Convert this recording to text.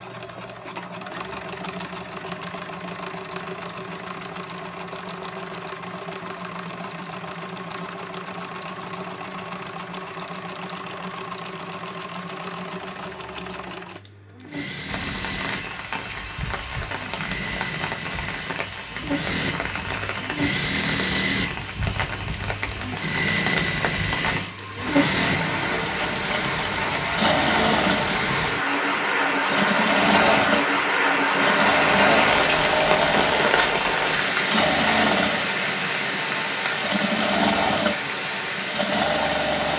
(no speech)